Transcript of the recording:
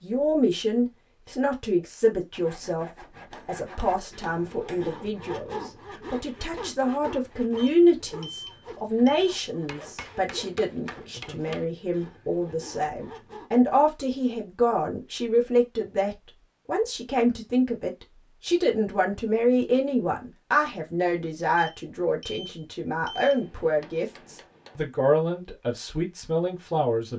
Your mission is not to exhibit yourself as a pastime for individuals, but to touch the heart of communities, of nations. But she didn't wish to marry him all the same, and after he had gone she reflected that, once she came to think of it, she didn't want to marry anyone. I have no desire to draw attention to my own poor gifts. The garland of sweet-smelling flowers